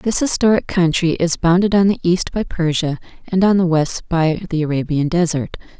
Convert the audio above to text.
This historic country is bounded on the east by Persia and on the west by the Arabian Desert.